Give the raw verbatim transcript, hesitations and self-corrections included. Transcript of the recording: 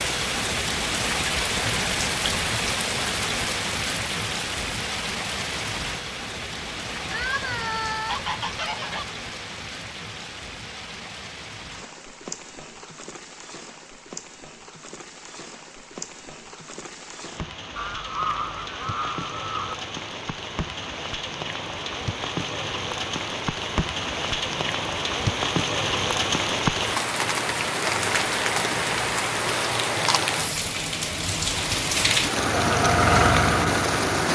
(no speech)